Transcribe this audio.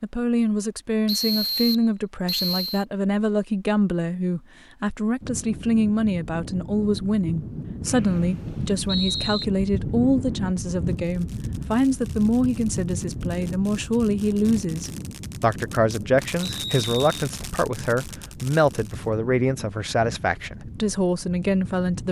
Napoleon was experiencing a feeling of depression like that of an ever-lucky gambler who, after recklessly flinging money about and always winning, suddenly, just when he's calculated all the chances of the game, finds that the more he considers his play, the more surely he loses. Dr. Carr's objections, his reluctance to part with her, melted before the radiance of her satisfaction. His horse and again fell into the